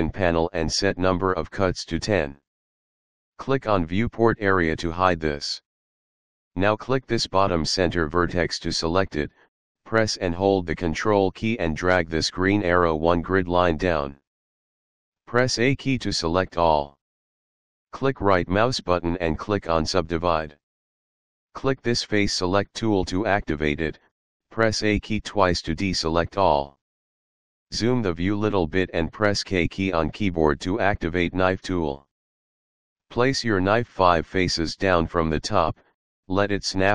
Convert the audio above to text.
panel and set number of cuts to 10. Click on viewport area to hide this. Now click this bottom center vertex to select it, press and hold the Ctrl key and drag this green arrow one grid line down. Press A key to select all. Click right mouse button and click on subdivide. Click this face select tool to activate it, press A key twice to deselect all. Zoom the view little bit and press K key on keyboard to activate knife tool. Place your knife 5 faces down from the top, let it snap